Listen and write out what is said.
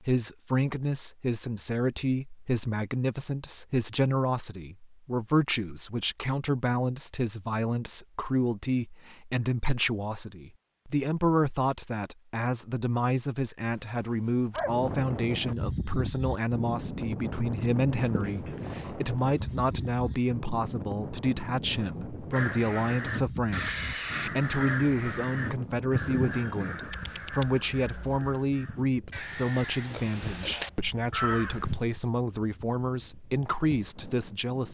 His frankness, his sincerity, his magnificence, his generosity were virtues which counterbalanced his violence, cruelty, and impetuosity. The emperor thought that, as the demise of his aunt had removed all foundation of personal animosity between him and Henry, it might not now be impossible to detach him from the alliance of France, and to renew his own confederacy with England, from which he had formerly reaped so much advantage, which naturally took place among the reformers, increased this jealousy.